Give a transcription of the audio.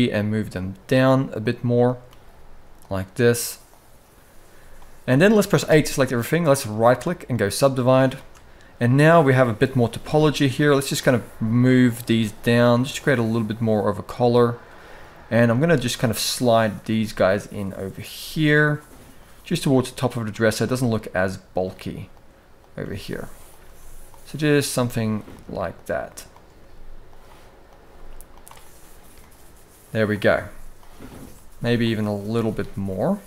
and move them down a bit more like this. And then let's press A to select everything. Let's right click and go subdivide. And now we have a bit more topology here. Let's just kind of move these down just to create a little bit more of a color. And I'm going to just kind of slide these guys in over here, just towards the top of the dress so it doesn't look as bulky over here. So just something like that. There we go. Maybe even a little bit more.